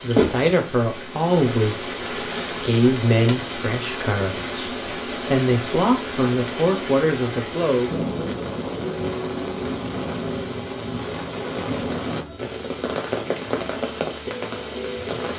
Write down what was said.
The sight of her always gave men fresh courage, and they flocked from the 4 quarters of the globe